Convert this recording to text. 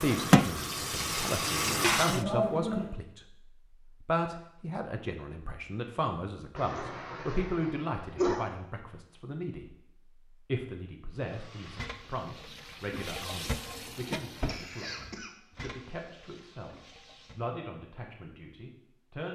found himself was complete. But he had a general impression that farmers as a class were people who delighted in providing breakfasts for the needy. If the needy possessed, in such a prompt, regular army, which should be kept to itself, blooded on detachment duty,